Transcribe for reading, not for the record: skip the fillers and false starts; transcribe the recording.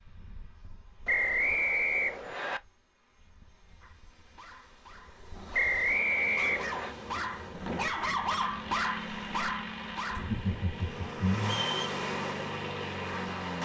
(no speech)